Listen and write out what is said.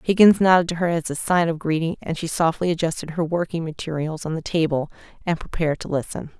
Higgins nodded to her as a sign of greeting, and she softly adjusted her working materials on the table and prepared to listen.